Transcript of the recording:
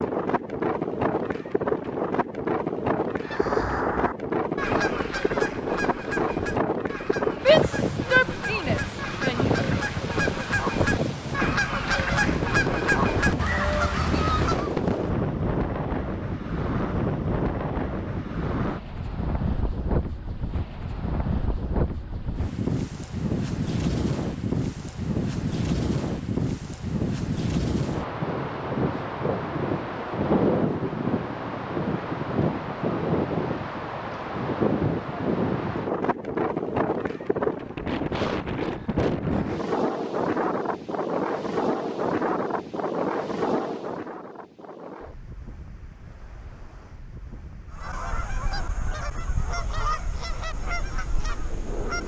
Mr. Penis! Can you hear me?